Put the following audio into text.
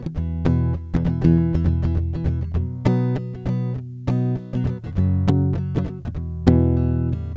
(no speech)